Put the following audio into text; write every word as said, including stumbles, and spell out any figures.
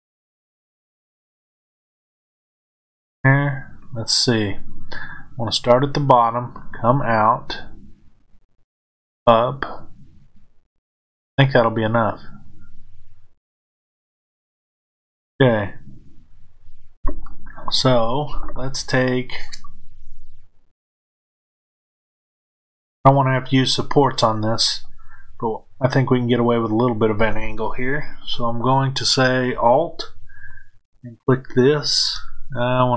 Here, let's see. I want to start at the bottom, come out, up. I think that'll be enough. Okay. So let's take. I don't want to have to use supports on this, but I think we can get away with a little bit of an angle here. So I'm going to say Alt and click this. I want